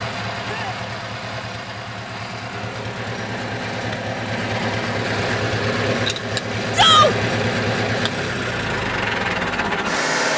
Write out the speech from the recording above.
(no speech)